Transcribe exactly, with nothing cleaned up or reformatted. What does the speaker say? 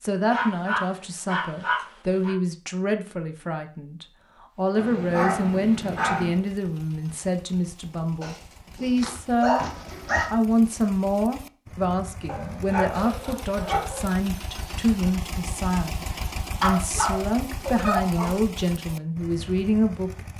So that night after supper, though he was dreadfully frightened, Oliver rose and went up to the end of the room and said to Mister Bumble, "Please, sir, I want some more," asking, when the Artful Dodger signed to him to be silent, and slunk behind an old gentleman who was reading a book